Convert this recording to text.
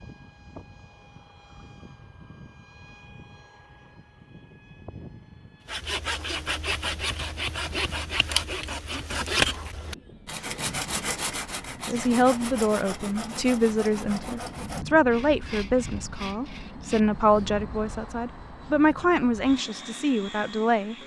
As he held the door open, 2 visitors entered. "It's rather late for a business call," said an apologetic voice outside, "but my client was anxious to see you without delay."